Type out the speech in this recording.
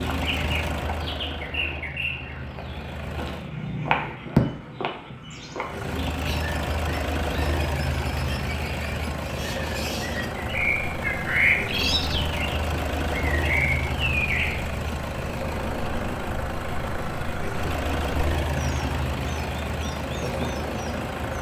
(no speech)